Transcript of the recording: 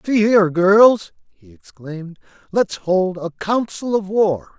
"See here, girls," he exclaimed, "let's hold a council of war.